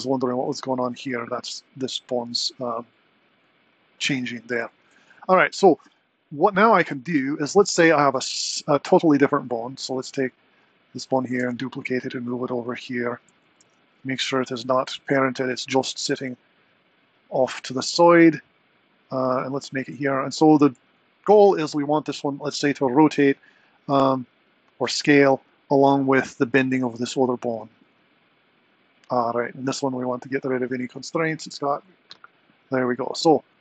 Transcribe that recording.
wondering what was going on here. That's this pawns changing there. All right, so what now I can do is, let's say I have a totally different pawn. So let's take this pawn here and duplicate it and move it over here. Make sure it is not parented, it's just sitting off to the side. And let's make it here. And so the goal is we want this one, let's say, to rotate or scale along with the bending of this other pawn. All right, and this one we want to get rid of any constraints it's got. There we go. So